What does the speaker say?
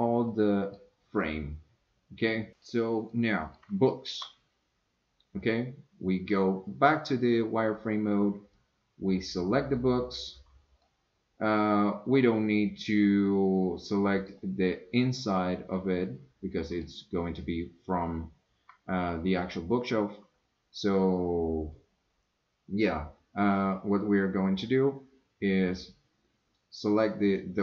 all the frame. Okay, so now books. Okay, we go back to the wireframe mode, we select the books. We don't need to select the inside of it because it's going to be from the actual bookshelf. So yeah, what we are going to do is select the